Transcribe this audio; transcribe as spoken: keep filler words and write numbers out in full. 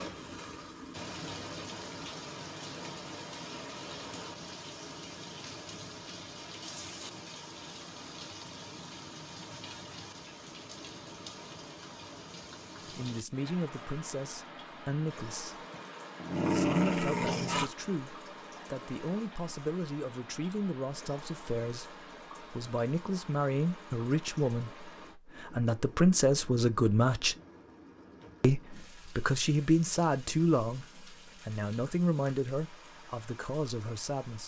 In this meeting of the princess and Nicholas, Sonia felt that this was true, that the only possibility of retrieving the Rostovs' affairs was by Nicholas marrying a rich woman, and that the princess was a good match, because she had been sad too long, and now nothing reminded her of the cause of her sadness.